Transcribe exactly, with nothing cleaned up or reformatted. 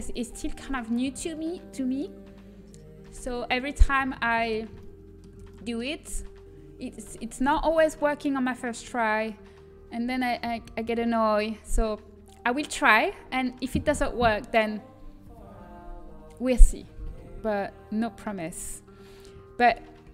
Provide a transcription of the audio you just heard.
is still kind of new to me to me so every time I do it it's it's not always working on my first try, and then I, I, I get annoyed. So I will try, and if it doesn't work then we'll see, but no promise. But